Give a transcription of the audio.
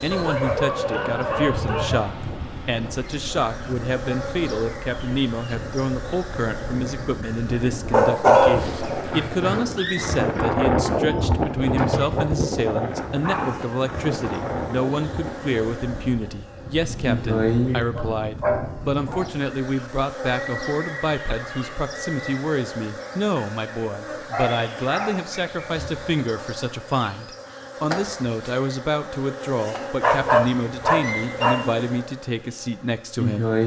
Anyone who touched it got a fearsome shock, and such a shock would have been fatal if Captain Nemo had thrown the full current from his equipment into this conducting cable. It could honestly be said that he had stretched between himself and his assailants a network of electricity no one could clear with impunity. "Yes, Captain," I replied, "but unfortunately we've brought back a horde of bipeds whose proximity worries me. No, my boy, but I'd gladly have sacrificed a finger for such a find." On this note, I was about to withdraw, but Captain Nemo detained me and invited me to take a seat next to him.